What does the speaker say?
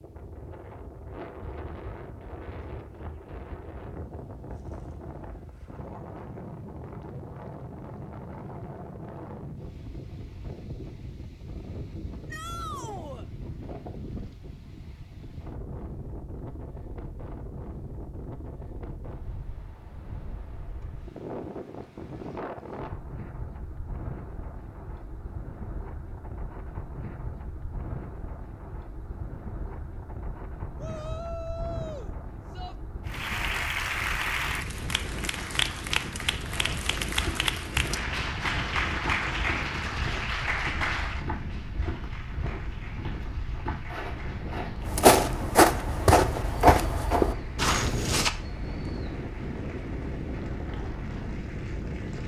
(no speech)